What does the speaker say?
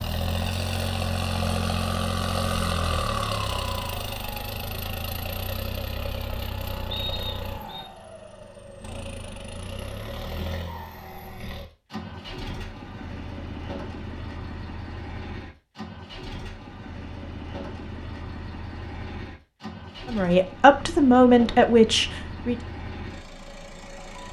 Right, up to the moment at which